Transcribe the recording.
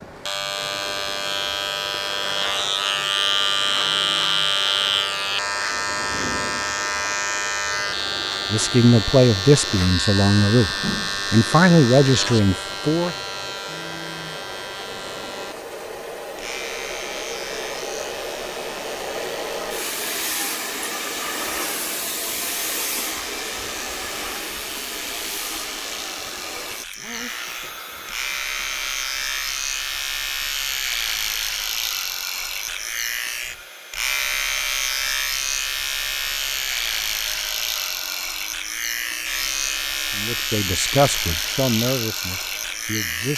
risking the play of disc beams along the route, and finally registering 4. In which they discussed with some nervousness the existence